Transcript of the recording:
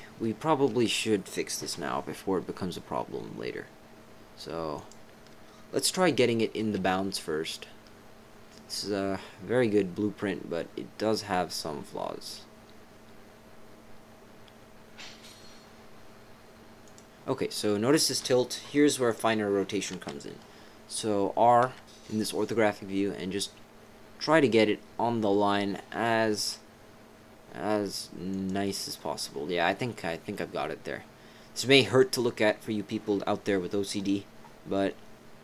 We probably should fix this now before it becomes a problem later. So let's try getting it in the bounds first. It's a very good blueprint, but it does have some flaws. Okay, so notice this tilt. Here's where finer rotation comes in. So R in this orthographic view, and just try to get it on the line as nice as possible. Yeah, I think I've got it there. This may hurt to look at for you people out there with OCD, but